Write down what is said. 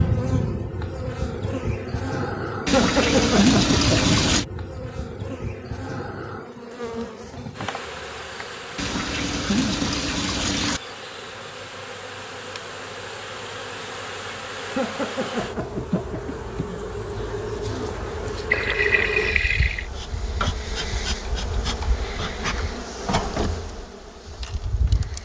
(no speech)